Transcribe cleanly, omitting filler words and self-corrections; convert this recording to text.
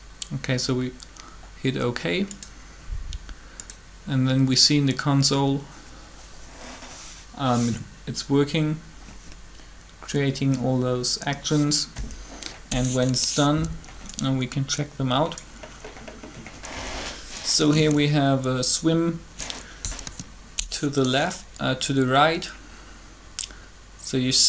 Okay, so we hit OK, and then we see in the console it's working, creating all those actions, and when it's done, we can check them out. So here we have a swim to the left, to the right. So you see